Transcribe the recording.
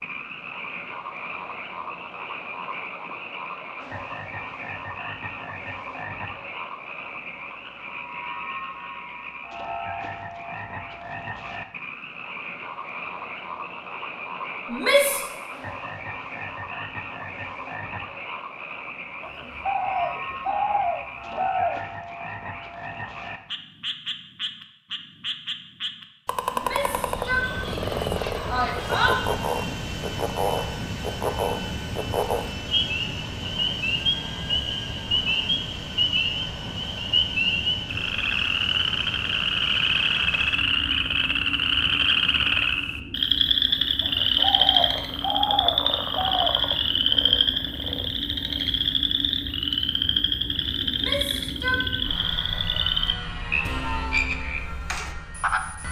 Miss.